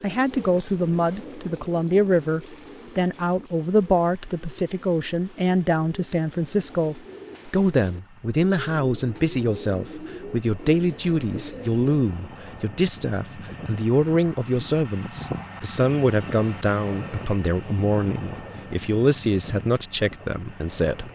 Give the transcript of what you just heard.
I had to go through the mud to the Columbia River, then out over the bar to the Pacific Ocean and down to San Francisco. Go then within the house and busy yourself with your daily duties, your loom, your distaff, and the ordering of your servants. The sun would have gone down upon their mourning if Ulysses had not checked them and said,